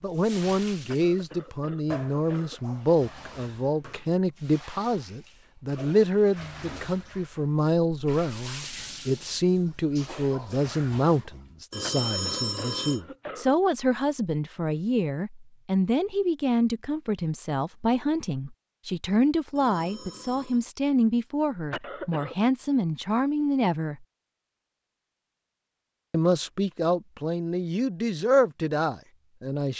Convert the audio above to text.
But when one gazed upon the enormous bulk of volcanic deposit that littered the country for miles around, it seemed to equal a dozen mountains the size of Vesuve. So was her husband for a year, and then he began to comfort himself by hunting. She turned to fly, but saw him standing before her, more handsome and charming than ever. "I must speak out plainly. You deserve to die, and I